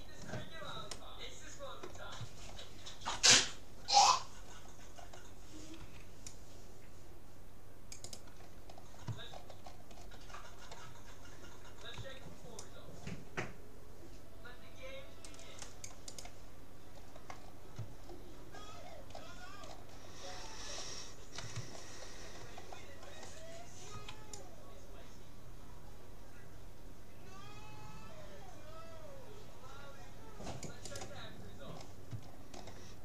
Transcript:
(no speech)